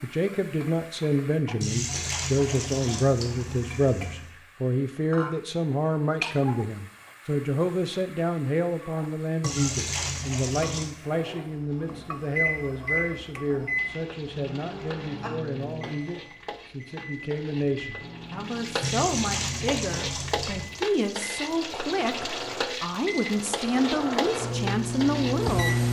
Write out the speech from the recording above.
But Jacob did not send Benjamin, Joseph's own brother, with his brothers, for he feared that some harm might come to him. So Jehovah sent down hail upon the land of Egypt, and the lightning flashing in the midst of the hail was very severe, such as had not been before in all Egypt, since it became a nation. Now we're so much bigger, and he is so quick, I wouldn't stand the least chance in the world.